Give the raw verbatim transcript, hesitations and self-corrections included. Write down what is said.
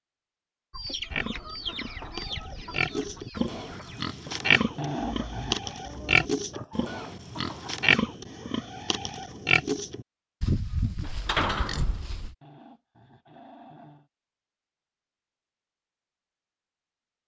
(no speech)